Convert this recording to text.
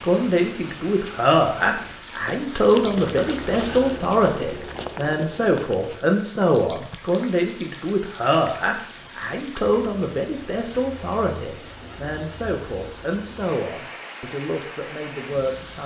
Got anything to do with her? I told on the very best authority, and so forth and so on. Got anything to do with her? I told on the very best authority, and so forth and so on. It was a look that made the word